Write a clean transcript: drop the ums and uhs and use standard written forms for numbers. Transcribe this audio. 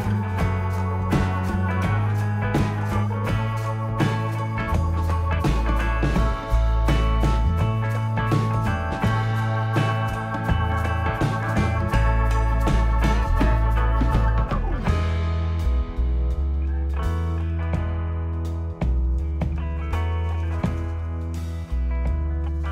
(no speech)